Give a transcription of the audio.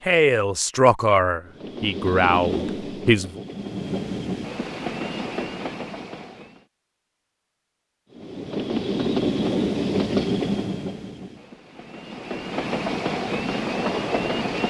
"Hail, Strucker," he growled. His